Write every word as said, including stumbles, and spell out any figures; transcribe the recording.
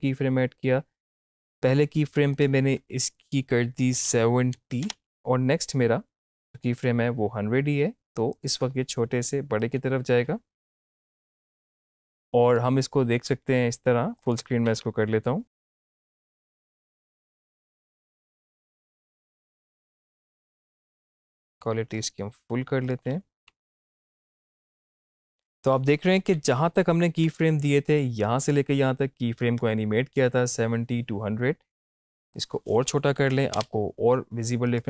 की frame add किया। पहले की फ्रेम पे मैंने इसकी कर दी सेवेंटी और नेक्स्ट मेरा की फ्रेम है वो हंड्रेड ही है, तो इस वक्त ये छोटे से बड़े की तरफ जाएगा और हम इसको देख सकते हैं इस तरह। फुल स्क्रीन में इसको कर लेता हूँ। क्वालिटी इसकी हम फुल कर लेते हैं। तो आप देख रहे हैं कि जहाँ तक हमने की फ्रेम दिए थे यहाँ से लेकर यहाँ तक की फ्रेम को एनिमेट किया था सेवेंटी टू हंड्रेड। इसको और छोटा कर लें, आपको और विजिबल